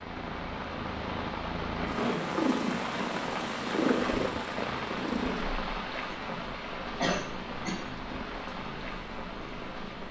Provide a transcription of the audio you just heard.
(no speech)